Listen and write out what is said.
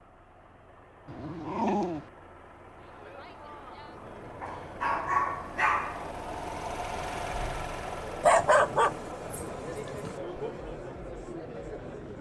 (no speech)